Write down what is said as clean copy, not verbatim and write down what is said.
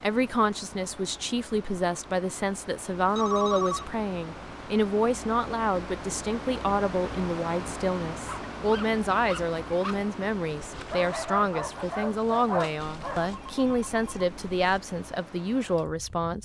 Every consciousness was chiefly possessed by the sense that Savonarola was praying, in a voice not loud but distinctly audible in the wide stillness. Old men's eyes are like old men's memories. They are strongest for things a long way off, but keenly sensitive to the absence of the usual response.